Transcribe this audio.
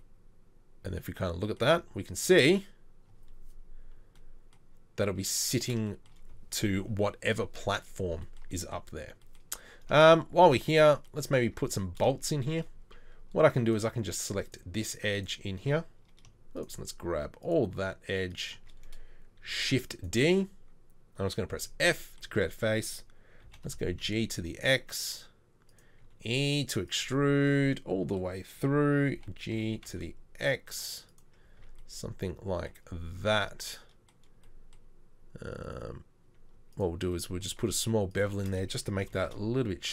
And if we kind of look at that, we can see that'll be sitting to whatever platform is up there. While we're here, let's maybe put some bolts in here. What I can do is I can just select this edge in here. Oops, let's grab all that edge, Shift D. I'm just going to press F to create a face. Let's go G to the X, E to extrude all the way through, G to the X, something like that. What we'll do is we'll just put a small bevel in there just to make that a little bit